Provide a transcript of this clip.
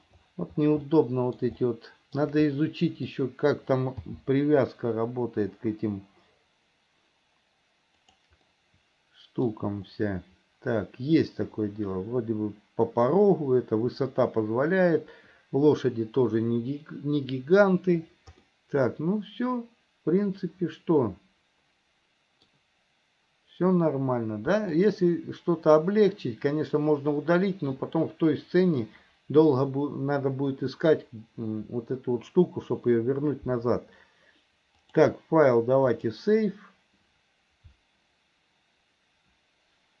Вот неудобно вот эти вот. Надо изучить еще, как там привязка работает к этим штукам вся. Так, есть такое дело. Вроде бы по порогу, эта высота позволяет. Лошади тоже не гиганты. Так, ну все, в принципе, что? Все нормально, да? Если что-то облегчить, конечно, можно удалить, но потом в той сцене долго надо будет искать вот эту вот штуку, чтобы ее вернуть назад. Так, файл давайте сейв.